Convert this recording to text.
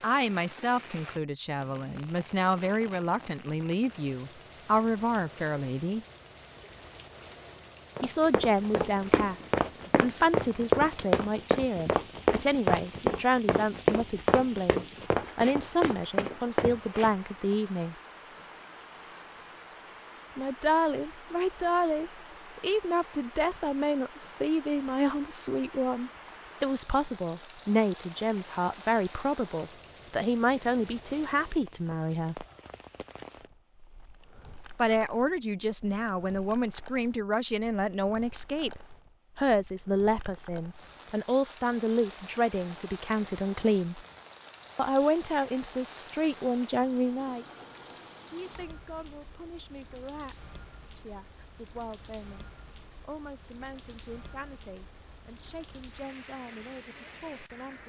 I myself, concluded Chauvelin, must now very reluctantly leave you. Au revoir, fair lady. He saw Jem was downcast, and fancied his rattling might cheer him. At any rate, it drowned his aunt's muttered grumblings, and in some measure concealed the blank of the evening. My darling, even after death I may not see thee, my own sweet one. It was possible, nay, to Jem's heart very probable, that he might only be too happy to marry her. But I ordered you just now, when the woman screamed, to rush in and let no one escape. Hers is the leper sin, and all stand aloof, dreading to be counted unclean. But I went out into the street one January night. Do you think God will punish me for that? She asked, with wild vehemence, almost amounting to insanity, and shaking Jem's arm in order to force an answer